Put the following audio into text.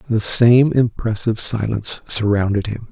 The same impressive silence surrounded him.